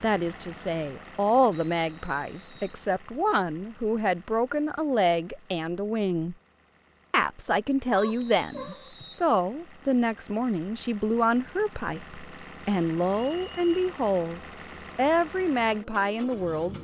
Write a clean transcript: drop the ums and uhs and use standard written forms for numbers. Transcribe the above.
that is to say, all the magpies except one who had broken a leg and a wing. "Perhaps I can tell you then." So the next morning she blew on her pipe, and lo and behold, every magpie in the world